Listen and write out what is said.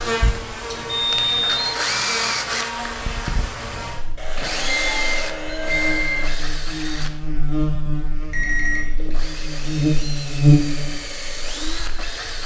(no speech)